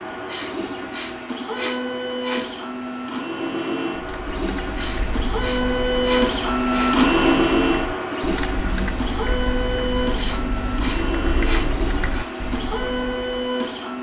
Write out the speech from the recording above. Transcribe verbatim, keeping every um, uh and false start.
(no speech)